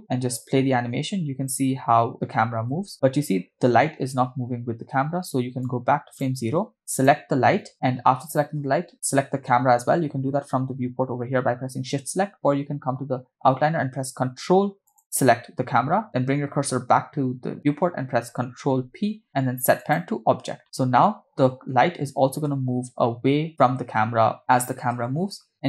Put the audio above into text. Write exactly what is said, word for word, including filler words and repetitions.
and just play the animation, you can see how the camera moves. But you see the light is not moving with the camera. So you can go back to frame zero, select the light, and after selecting the light, select the camera as well. You can do that from the viewport over here by pressing shift select, or you can come to the outliner and press control select the camera, then bring your cursor back to the viewport and press control P and then set parent to object. So now the light is also going to move away from the camera as the camera moves. And